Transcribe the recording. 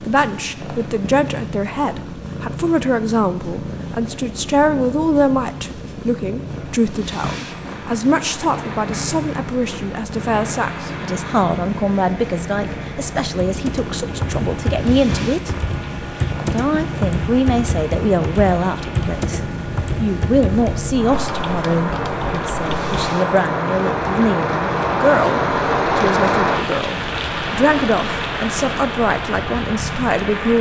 The bench, with the judge at their head, had followed her example, and stood staring with all their might, looking, truth to tell, as much startled by the sudden apparition as the fair sex. "It is hard on Comrade Bickersdyke, especially as he took such trouble to get me into it. But I think we may say that we are well out of the place. You will not see us tomorrow," he said, pushing the brandy a little nearer. The girl—she was nothing but a girl—drank it off, and sat upright like one inspired with new